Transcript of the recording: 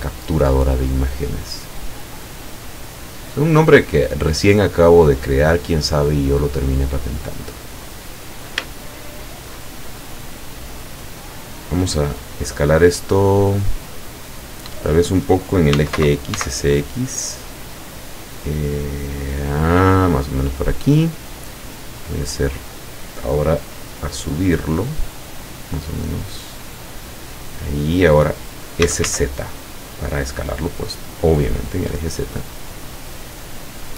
capturadora de imágenes. Es un nombre que recién acabo de crear, quién sabe, y yo lo terminé patentando. Vamos a escalar esto tal vez un poco en el eje X, SX. Más o menos por aquí. Voy a hacer ahora a subirlo más o menos ahí. Ahora SZ para escalarlo, pues obviamente en el eje Z.